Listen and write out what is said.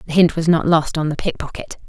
The hint was not lost on the pickpocket.